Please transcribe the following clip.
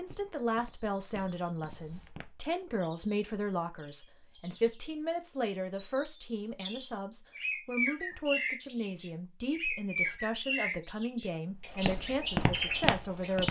The instant the last bell sounded on lessons, 10 girls made for their lockers, and 15 minutes later the first team and the subs were moving towards the gymnasium, deep in the discussion of the coming game and their chances for success over their